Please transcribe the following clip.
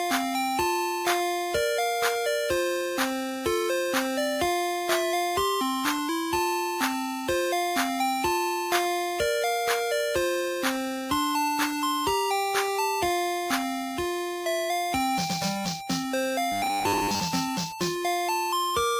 (no speech)